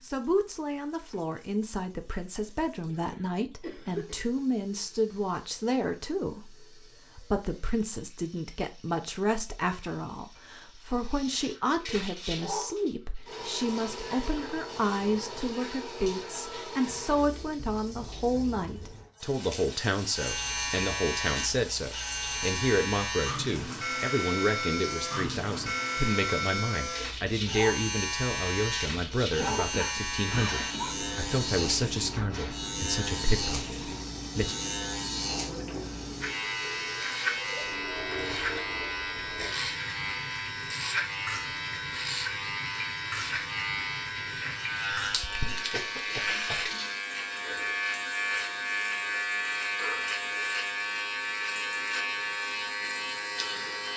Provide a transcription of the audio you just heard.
So Boots lay on the floor inside the Princess' bedroom that night, and 2 men stood watch there too. But the Princess didn't get much rest after all, for when she ought to have been asleep, she must open her eyes to look at Boots, and so it went on the whole night. Told the whole town so, and the whole town said so, and here at Mockroad too, everyone reckoned it was 3,000. Couldn't make up my mind. I didn't dare even to tell Alyosha, my brother, about that 1,500. I felt I was such a scoundrel and such a pickpocket.